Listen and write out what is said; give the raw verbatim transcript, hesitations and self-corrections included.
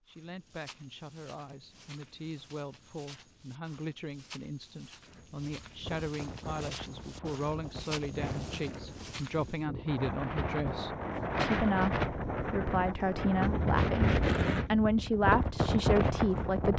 She leant back and shut her eyes, and the tears welled forth and hung glittering for an instant on the shadowing eyelashes before rolling slowly down her cheeks and dropping unheeded on her dress. "Cheap enough," replied Troutina, laughing. And when she laughed she showed teeth like the